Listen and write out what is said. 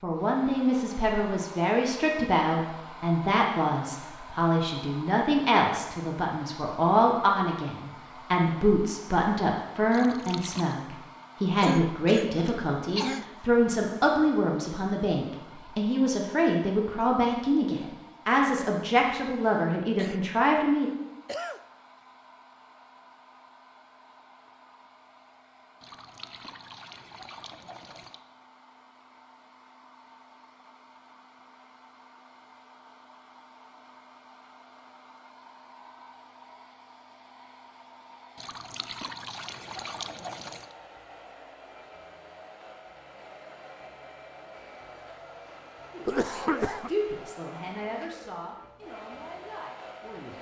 For one thing Mrs. Pepper was very strict about, and that was, Polly should do nothing else till the buttons were all on again, and the boots buttoned up firm and snug. He had with great difficulty thrown some ugly worms upon the bank, and he was afraid they would crawl back in again, as this objectionable lover had either contrived to meet stupidest little hen I ever saw in all my life.